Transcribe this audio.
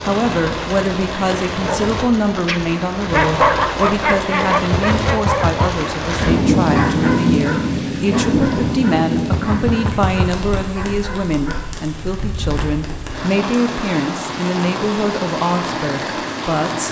However, whether because a considerable number remained on the roll, or because they had been reinforced by others of the same tribe during the year, a troop of 50 men, accompanied by a number of hideous women and filthy children, made their appearance in the neighborhood of Augsburg. But